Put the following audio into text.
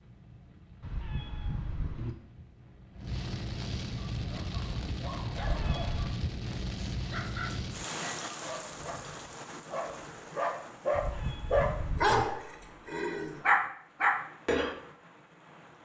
Mhm.